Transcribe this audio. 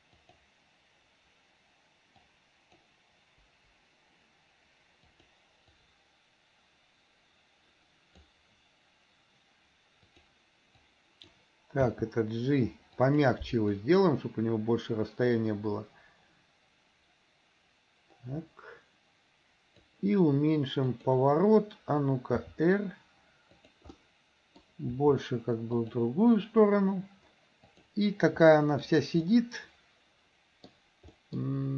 Так, этот G помягче его сделаем, чтобы у него больше расстояния было. Так. И уменьшим поворот. А ну-ка, R. Больше как бы в другую сторону. И такая она вся сидит.